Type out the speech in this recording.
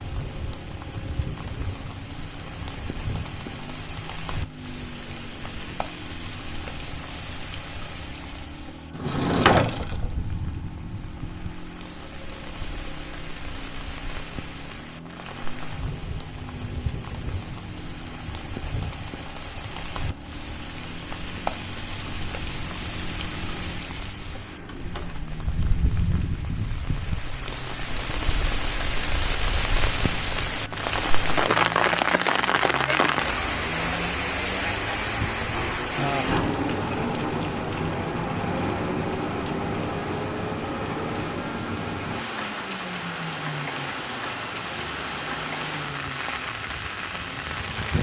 (no speech)